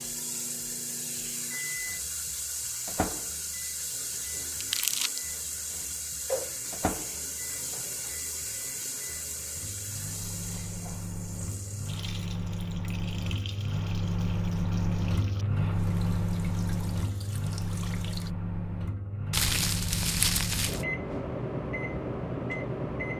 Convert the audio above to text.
(no speech)